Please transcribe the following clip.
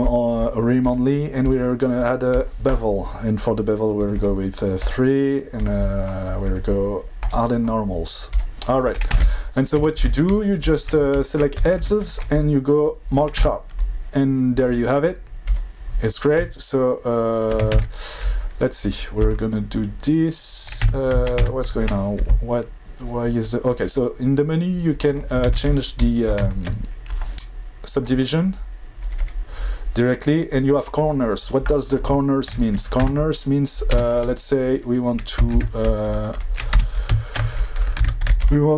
rim only, and we are gonna add a bevel, and for the bevel we'll go with 3, and we'll go harden normals. Alright, and so what you do, you just select edges and you go mark sharp, and there you have it. It's great. So let's see, we're gonna do this. What's going on? Why is the okay? So in the menu you can change the subdivision directly, and you have corners. What does the corners means? Corners means let's say we want to